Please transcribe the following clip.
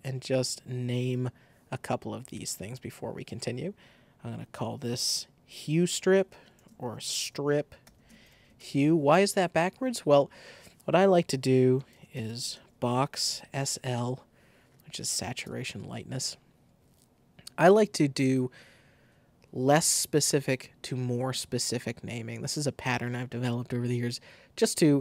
and just name a couple of these things before we continue. I'm going to call this hue strip or strip hue. Why is that backwards? Well, what I like to do is box SL, which is saturation lightness. I like to do less specific to more specific naming. This is a pattern I've developed over the years just to